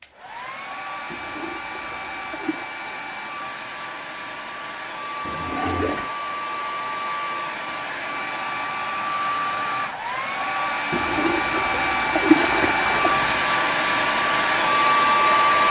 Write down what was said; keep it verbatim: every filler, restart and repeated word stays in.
(no speech)